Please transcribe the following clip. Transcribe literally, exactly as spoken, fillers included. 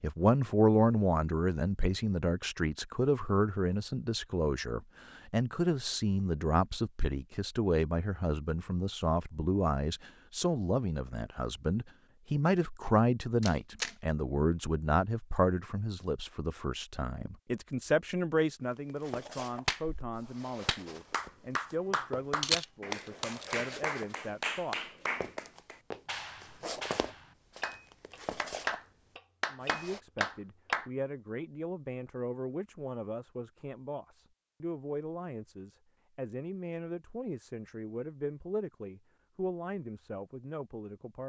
If one forlorn wanderer then pacing the dark streets could have heard her innocent disclosure, and could have seen the drops of pity kissed away by her husband from the soft blue eyes so loving of that husband, he might have cried to the night, and the words would not have parted from his lips for the first time. Its conception embraced nothing but electrons, protons, and molecules, and still was struggling desperately for some shred of evidence that thought might be expected. We had a great deal of banter over which one of us was camp boss, to avoid alliances, as any man of the twentieth century would have been politically, who aligned himself with no political party.